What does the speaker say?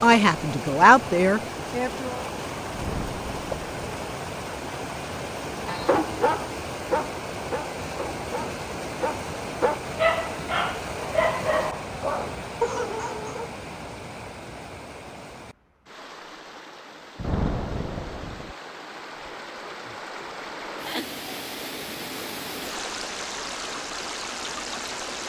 I happened to go out there after all.